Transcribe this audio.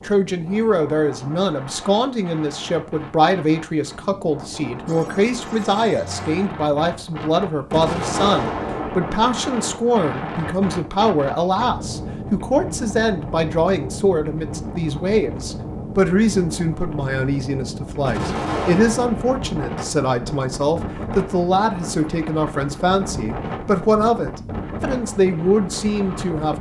Trojan hero, there is none. Absconding in this ship with bride of Atreus' cuckold seed, nor graced with Aya, stained by life's blood of her father's son. But passion scorn becomes of power, alas, who courts his end by drawing sword amidst these waves. But reason soon put my uneasiness to flight. It is unfortunate, said I to myself, that the lad has so taken our friend's fancy, but what of it? Evidence they would seem to have